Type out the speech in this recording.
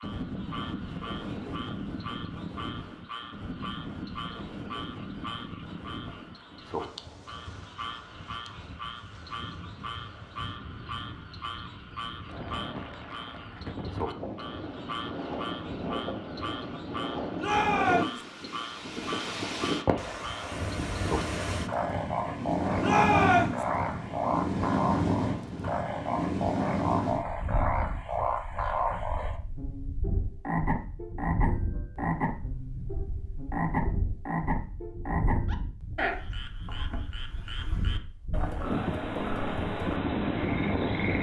So.